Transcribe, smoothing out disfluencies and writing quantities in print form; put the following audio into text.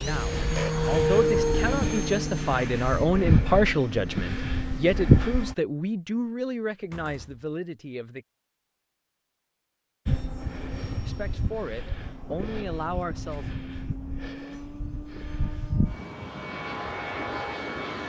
Now, although this cannot be justified in our own impartial judgment, yet it proves that we do really recognize the validity of the respect for it, only allow ourselves